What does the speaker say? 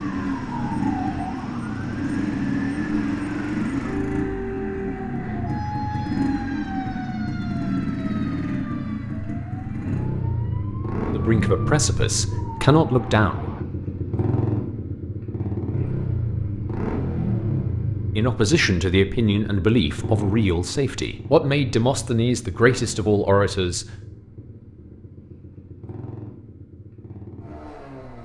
The brink of a precipice cannot look down. In opposition to the opinion and belief of real safety. What made Demosthenes the greatest of all orators